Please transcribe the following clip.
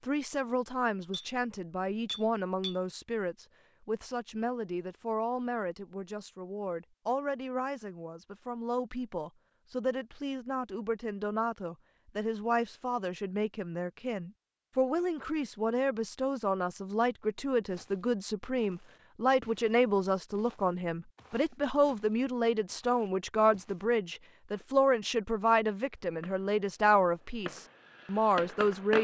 3 several times was chanted by each one among those spirits, with such melody that for all merit it were just reward. Already rising was, but from low people, so that it pleased not Ubertin Donato that his wife's father should make him their kin. For will increase whate'er bestows on us of light gratuitous the good supreme, light which enables us to look on him. But it behoved the mutilated stone which guards the bridge, that Florence should provide a victim in her latest hour of peace. Mars, those